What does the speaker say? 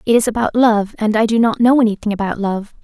It is about love, and I do not know anything about love.